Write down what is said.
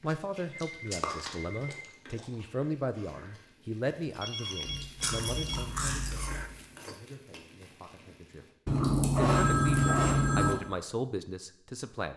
My father helped me out of this dilemma. Taking me firmly by the arm, he led me out of the room. My mother found her pocket handkerchief. In a perfect leisure, I made it my sole business to supplant